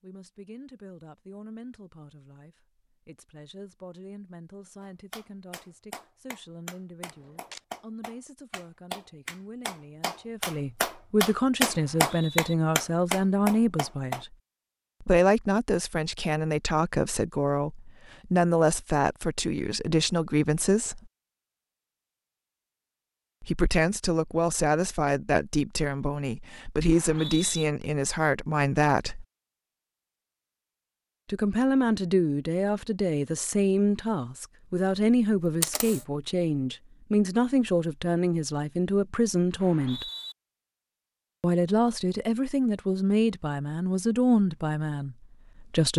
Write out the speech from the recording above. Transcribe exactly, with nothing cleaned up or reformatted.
We must begin to build up the ornamental part of life, its pleasures, bodily and mental, scientific and artistic, social and individual, on the basis of work undertaken willingly and cheerfully, with the consciousness of benefiting ourselves and our neighbours by it. "They like not those French cannon they talk of," said Goro, none the less fat for two years' additional grievances. "He pretends to look well satisfied, that deep Teramboni, but he's a Medicean in his heart, mind that." To compel a man to do, day after day, the same task, without any hope of escape or change, means nothing short of turning his life into a prison torment. While it lasted, everything that was made by man was adorned by man, just